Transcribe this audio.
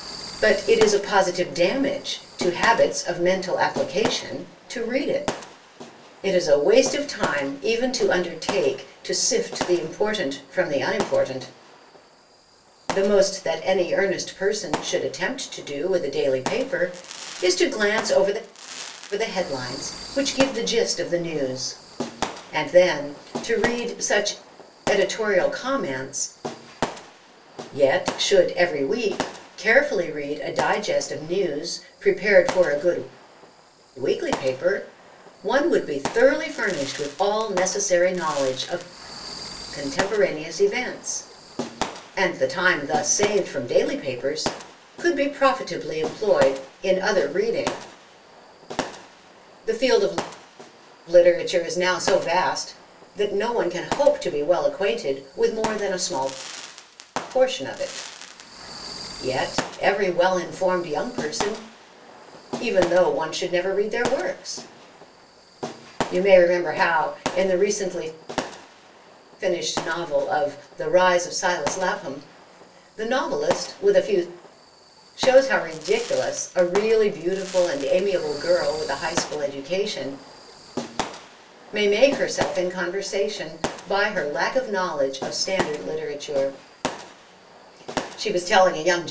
But it is a positive damage to habits of mental application to read it. It is a waste of time even to undertake to sift the important from the unimportant. The most that any earnest person should attempt to do with a daily paper is to glance over the headlines which give the gist of the news, and then to read such editorial comments. Yet, should every week carefully read a digest of news prepared for a good weekly paper, one would be thoroughly furnished with all necessary knowledge of contemporaneous events, and the time thus saved from daily papers could be profitably employed in other reading. The field of literature is now so vast that no one can hope to be well acquainted with more than a small portion of it. Yet, every well-informed young person, even though one should never read their works. You may remember how, in the recently finished novel of The Rise of Silas Lapham, the novelist, with a few, shows how ridiculous a really beautiful and amiable girl with a high school education may make herself in conversation by her lack of knowledge of standard literature. She was telling a young